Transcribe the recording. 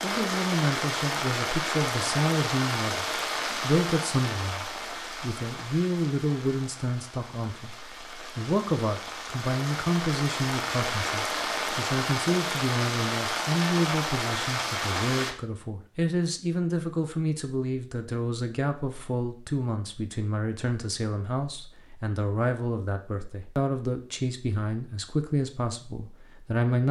Under woman mentorship, there's a picture of the Sarah Jane Water, built at Sunderland, with a real little wooden stand stuck onto it. A work of art combining composition with carpentry, which I consider to be one of the most enviable possessions that the world could afford. It is even difficult for me to believe that there was a gap of full 2 months between my return to Salem House and the arrival of that birthday. I thought of the chase behind as quickly as possible, that I might not